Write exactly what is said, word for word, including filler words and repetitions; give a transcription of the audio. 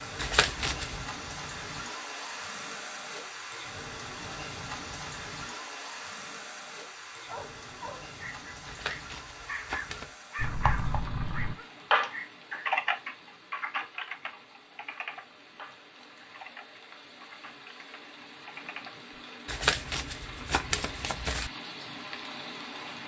(no speech)